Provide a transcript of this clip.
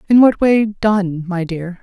In what way done, my dear?